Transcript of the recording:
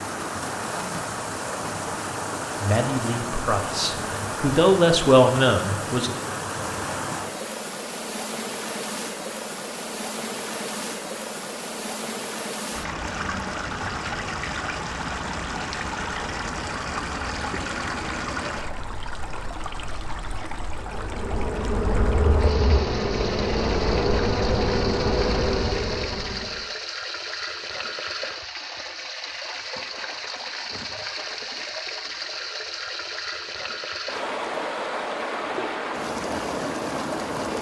Maddie Lee Price, who, though less well known, was